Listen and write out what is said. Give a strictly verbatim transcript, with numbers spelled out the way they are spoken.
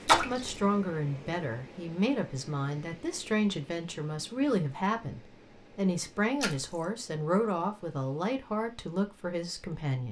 Much stronger and better, he made up his mind that this strange adventure must really have happened. Then he sprang on his horse and rode off with a light heart to look for his companion.